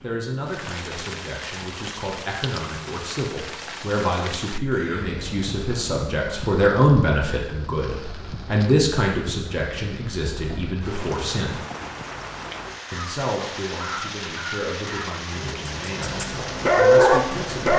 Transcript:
There is another kind of subjection which is called economic or civil, whereby the superior makes use of his subjects for their own benefit and good. And this kind of subjection existed even before sin. Themselves belong to the nature of the divine religion of man.